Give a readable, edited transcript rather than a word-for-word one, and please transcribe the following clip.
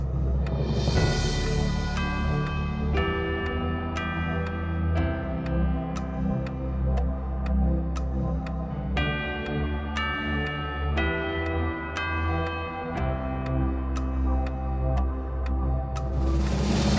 (no speech)